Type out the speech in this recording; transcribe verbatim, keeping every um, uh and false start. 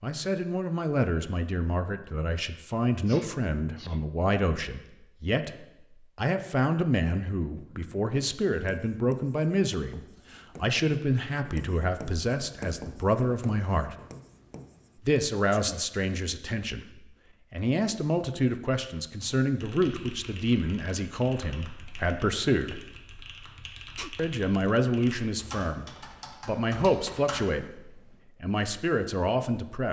I said in one of my letters, my dear Margaret, that I should find no friend on the wide ocean. Yet I have found a man who, before his spirit had been broken by misery, I should have been happy to have possessed as the brother of my heart." This aroused the stranger's attention, and he asked a multitude of questions concerning the route which the demon, as he called him, had pursued. "And my resolution is firm, but my hopes fluctuate, and my spirits are often depressed.